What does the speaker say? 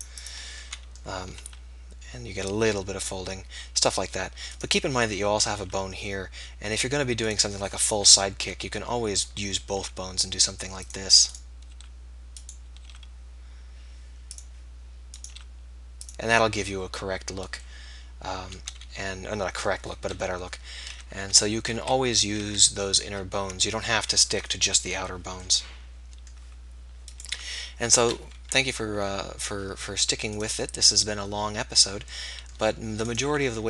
and you get a little bit of folding, stuff like that. But keep in mind that you also have a bone here, and if you're going to be doing something like a full side kick, you can always use both bones and do something like this. And that'll give you a correct look, and not a correct look, but a better look. And so you can always use those inner bones. You don't have to stick to just the outer bones. And so thank you for sticking with it. This has been a long episode, but the majority of the way